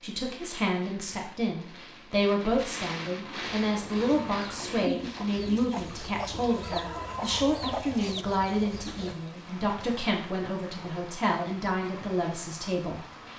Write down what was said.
She took his hand and stepped in. They were both standing, and as the little box swayed he made a movement to catch hold of her. The short afternoon glided into evening, and Dr. Kemp went over to the hotel and dined at the Levices' table.